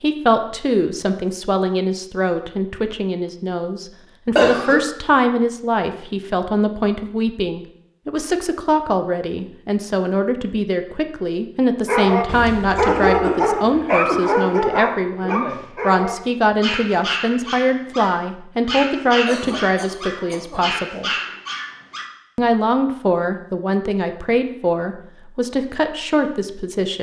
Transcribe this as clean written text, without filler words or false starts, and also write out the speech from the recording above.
He felt, too, something swelling in his throat and twitching in his nose, and for the first time in his life he felt on the point of weeping. It was 6 o'clock already, and so in order to be there quickly, and at the same time not to drive with his own horses known to everyone, Vronsky got into Yashvin's hired fly and told the driver to drive as quickly as possible. The thing I longed for, the one thing I prayed for, was to cut short this position